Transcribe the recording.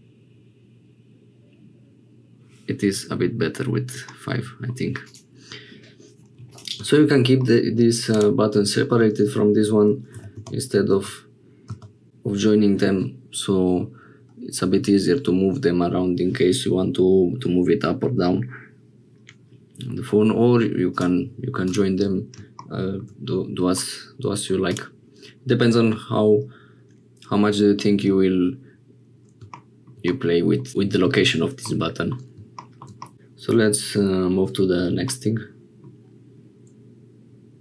it is a bit better with 5, I think. So you can keep these buttons separated from this one instead of joining them, so it's a bit easier to move them around in case you want to move it up or down on the phone, or you can join them, do as you like. Depends on how much do you think you play with the location of this button. So let's move to the next thing.